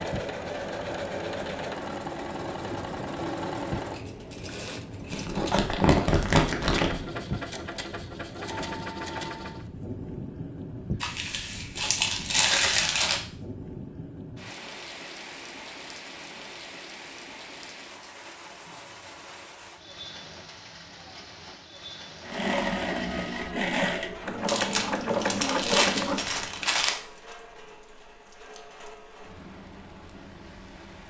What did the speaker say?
(no speech)